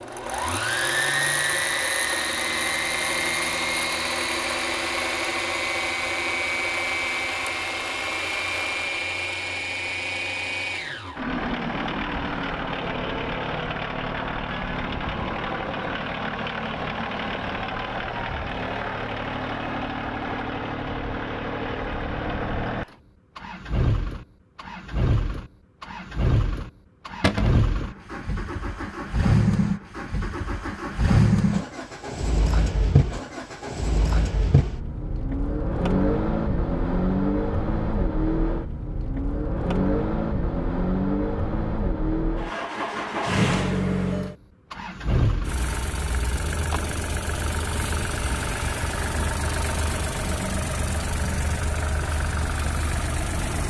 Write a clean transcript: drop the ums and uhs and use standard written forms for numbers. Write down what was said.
(no speech)